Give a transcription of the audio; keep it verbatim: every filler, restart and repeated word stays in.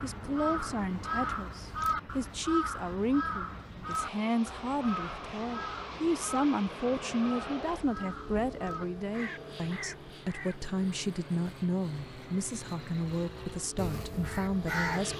His clothes are in tatters, his cheeks are wrinkled, his hands hardened with toil. He is some unfortunate who does not have bread every day. Right, at what time she did not know, Missus Hockin awoke with a start and found that her husband